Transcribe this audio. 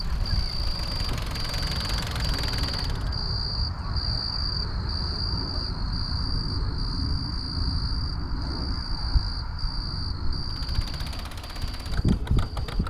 (no speech)